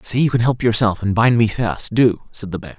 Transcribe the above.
See, you can help yourself and bind me fast. Do, said the bear.